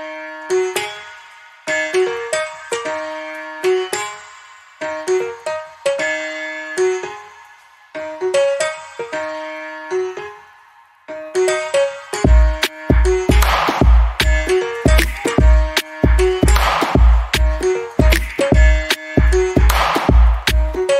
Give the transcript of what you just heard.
(no speech)